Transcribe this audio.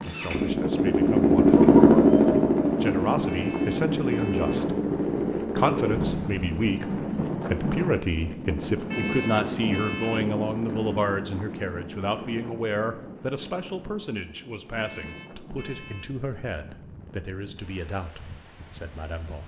and selfishness may become one. Generosity essentially unjust. Confidence may be weak, and purity insipid. You could not see her going along the boulevards in her carriage without being aware that a special personage was passing. Put it into her head that there is to be a doubt, said Madame Vaux.